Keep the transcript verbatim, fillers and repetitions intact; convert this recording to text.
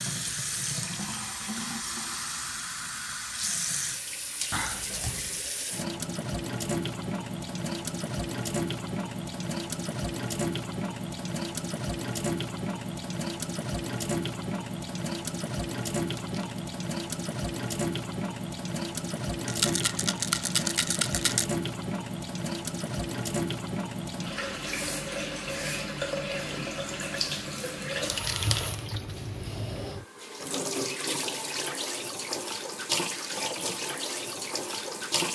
(no speech)